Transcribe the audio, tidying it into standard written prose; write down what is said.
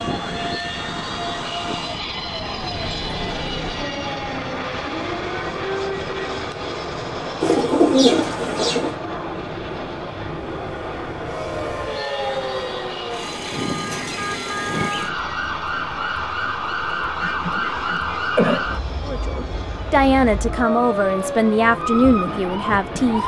Diana to come over and spend the afternoon with you and have tea